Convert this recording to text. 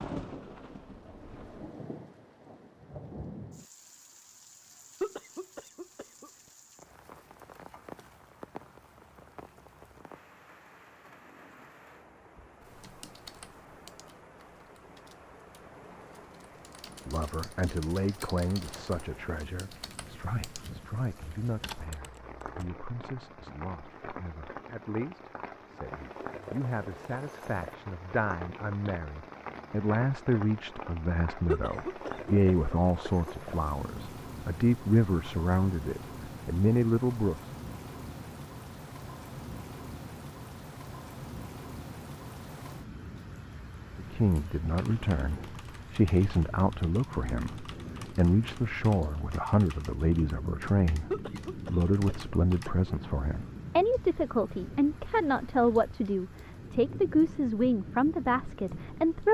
Lover, and to lay claim to such a treasure. Strike, strike, do not spare, for your princess is lost forever. At least, said he, you have the satisfaction of dying unmarried. At last they reached a vast meadow, gay with all sorts of flowers. A deep river surrounded it, and many little brooks. The king did not return. She hastened out to look for him, and reached the shore with 100 of the ladies of her train, loaded with splendid presents for him. Any difficulty, and cannot tell what to do, take the goose's wing from the basket, and throw